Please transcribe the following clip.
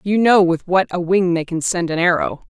You know with what a wing they can send an arrow.